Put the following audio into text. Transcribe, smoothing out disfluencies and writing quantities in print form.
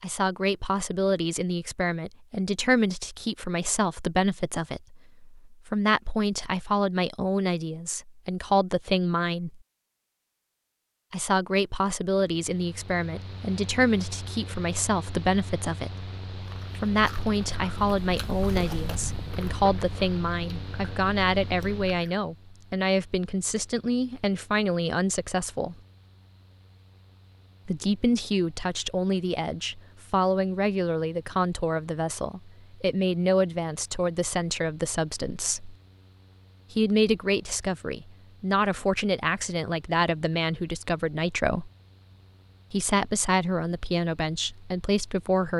I saw great possibilities in the experiment and determined to keep for myself the benefits of it. From that point, I followed my own ideas and called the thing mine. I saw great possibilities in the experiment and determined to keep for myself the benefits of it. From that point, I followed my own ideas and called the thing mine. I've gone at it every way I know, and I have been consistently and finally unsuccessful. The deepened hue touched only the edge, following regularly the contour of the vessel. It made no advance toward the center of the substance. He had made a great discovery, not a fortunate accident like that of the man who discovered nitro. He sat beside her on the piano bench and placed before her